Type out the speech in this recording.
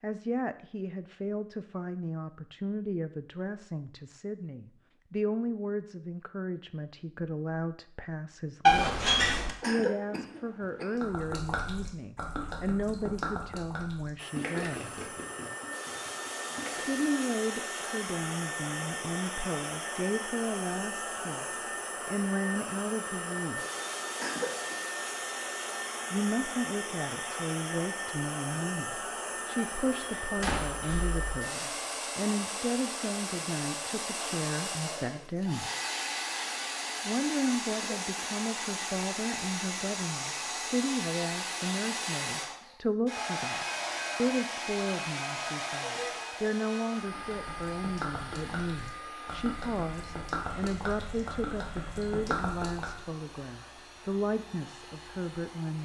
As yet, he had failed to find the opportunity of addressing to Sydney the only words of encouragement he could allow to pass his lips. He had asked for her earlier in the evening, and nobody could tell him where she was. Sydney laid her down again on the pillow, gave her a last kiss, and ran out of the room. "You mustn't look at it till you wake tomorrow morning." She pushed the parcel under the pillow, and instead of saying goodnight, took a chair and sat down. Wondering what had become of her father and her governess, Kitty had asked the nursemaid to look for them. "It is spoiled now," she thought. "They're no longer fit for anyone but me." She paused and abruptly took up the third and last photograph, the likeness of Herbert Linley.